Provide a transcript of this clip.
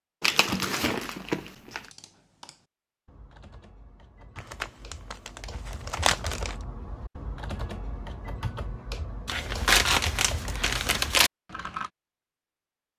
(no speech)